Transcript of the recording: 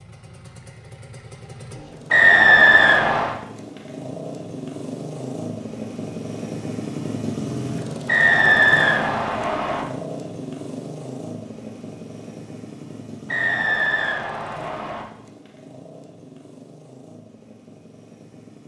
(no speech)